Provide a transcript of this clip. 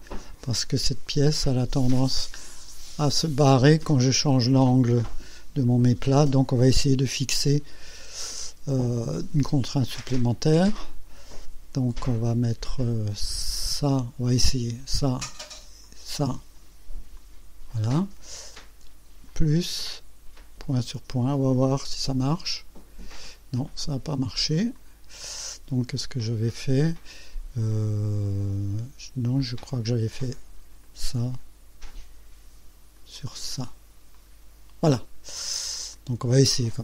parce que cette pièce a la tendance à se barrer quand je change l'angle de mon méplat. Donc on va essayer de fixer une contrainte supplémentaire. Donc on va mettre ça, on va essayer ça, voilà, plus point sur point. On va voir si ça marche. Non, ça n'a pas marché. Donc qu'est-ce que j'avais fait? Non, je crois que j'avais fait ça sur ça. Voilà. Donc on va essayer comme